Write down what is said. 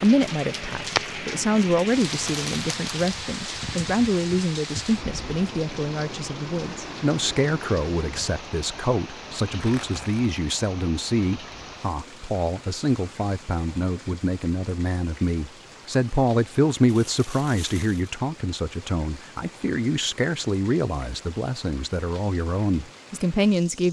A minute might have passed, but the sounds were already receding in different directions, and gradually losing their distinctness beneath the echoing arches of the woods. No scarecrow would accept this coat. Such boots as these you seldom see. Ah, Paul, a single 5-pound note would make another man of me. Said Paul, it fills me with surprise to hear you talk in such a tone. I fear you scarcely realize the blessings that are all your own. His companions gave